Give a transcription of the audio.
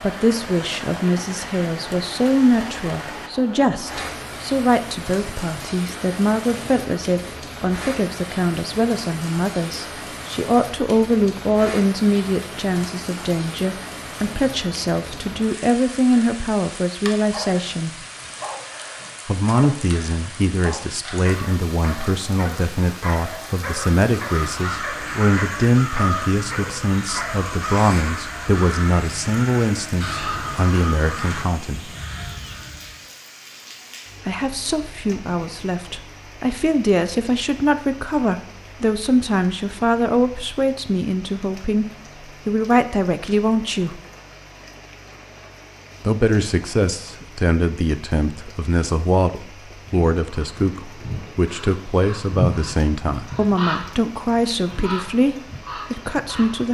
But this wish of Mrs. Hale's was so natural, so just, so right to both parties, that Margaret felt as if, on Figgle's account as well as on her mother's, she ought to overlook all intermediate chances of danger and pledge herself to do everything in her power for its realization. Of monotheism, either as displayed in the one personal definite thought of the Semitic races, or in the dim pantheistic sense of the Brahmins, there was not a single instance on the American continent. I have so few hours left. I feel, dear, as if I should not recover, though sometimes your father overpersuades me into hoping. You will write directly, won't you? No better success attended the attempt of Nesselhuatl, Lord of Tezcuco, which took place about the same time. Oh, Mamma, don't cry so pitifully. It cuts me to the